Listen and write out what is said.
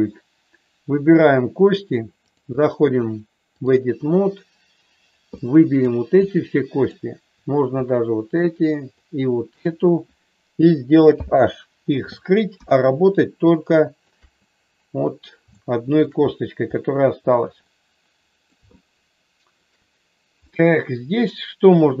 Выбираем кости, заходим в Edit Mode, выберем вот эти все кости, можно даже вот эти и вот эту, и сделать H. Их скрыть, а работать только вот одной косточкой, которая осталась. Так, здесь что можно